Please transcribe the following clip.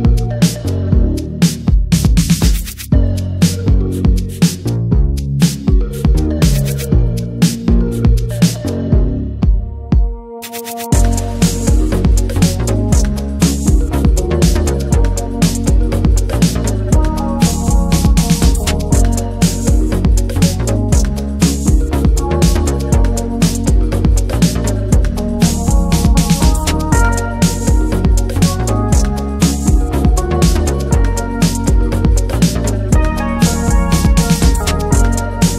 (no speech)